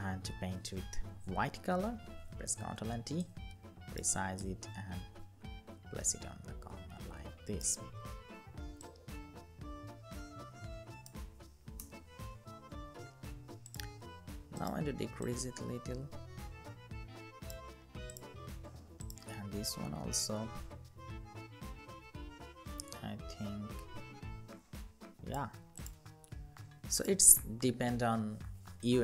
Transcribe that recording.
and to paint with white color, press Ctrl and T, resize it and place it on the corner like this. Now I'm going to decrease it a little, and this one also. I think, yeah. So it's depend on you